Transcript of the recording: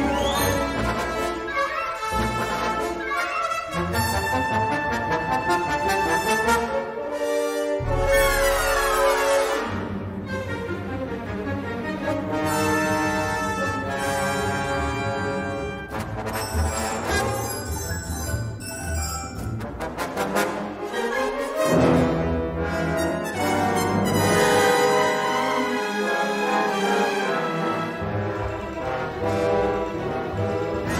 (no speech)